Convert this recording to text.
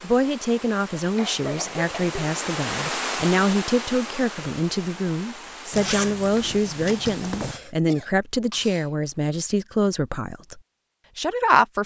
The boy had taken off his own shoes after he passed the guard, and now he tiptoed carefully into the room, set down the royal shoes very gently, and then crept to the chair where His Majesty's clothes were piled. "Shut it off for